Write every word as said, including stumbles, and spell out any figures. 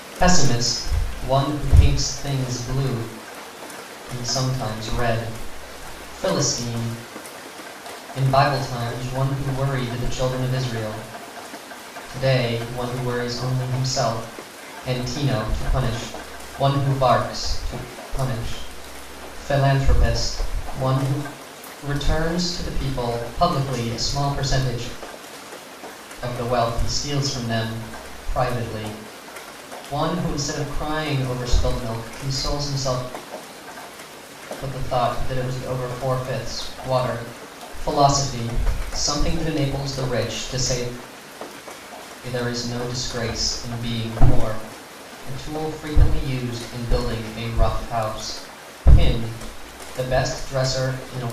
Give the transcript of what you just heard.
Pessimist, one who paints things blue and sometimes red. Philistine, in Bible times, one who worried the children of Israel. Today, one who worries only himself. Antino, to punish. One who barks, to punish. Philanthropist, one who returns to the people publicly a small percentage of the wealth he steals from them privately. One who, instead of crying over spilled milk, consoles himself with the thought that it was over four-fifths water. Philosophy, something that enables the rich to say there is no disgrace in being poor. A tool frequently used in building a rough house. Pin, the best dresser in a